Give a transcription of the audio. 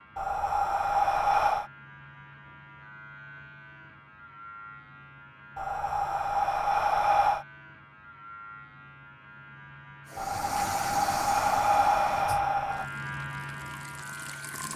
(no speech)